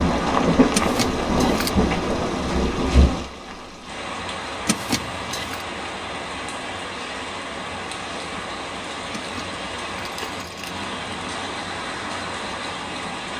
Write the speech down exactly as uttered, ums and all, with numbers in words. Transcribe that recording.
(no speech)